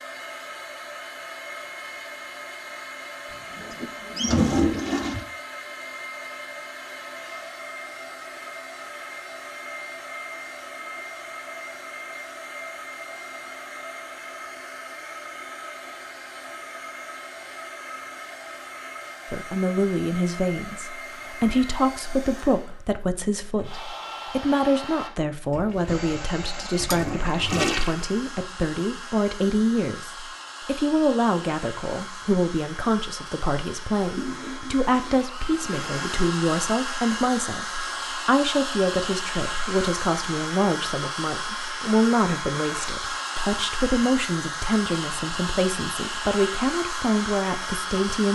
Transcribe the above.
And the lily in his veins, and he talks with the brook that wets his foot. It matters not, therefore, whether we attempt to describe the passion at 20, at 30, or at 80 years. If you will allow Gathercole, who will be unconscious of the part he is playing, to act as peacemaker between yourself and myself, I shall feel that his trip, which has cost me a large sum of money, will not have been wasted. Touched with emotions of tenderness and complacency, but we cannot find whereat this dainty